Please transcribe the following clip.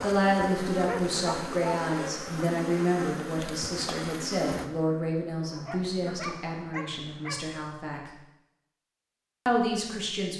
The lad lifted up her soft gray eyes, and then I remembered what his sister had said of Lord Ravenel's enthusiastic admiration of Mr. Halifax. How these Christians